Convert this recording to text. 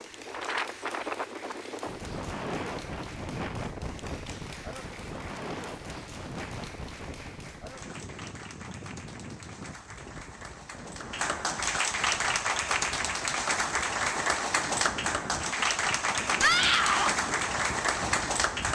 (no speech)